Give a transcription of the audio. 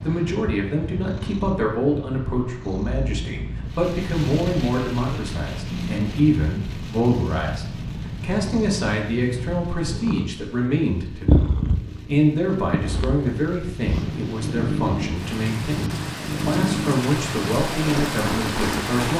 The majority of them do not keep up their old unapproachable majesty, but become more and more democratized, and even vulgarized, casting aside the external prestige that remained to them, and thereby destroying the very thing it was their function to maintain, class from which the wealthy and the government are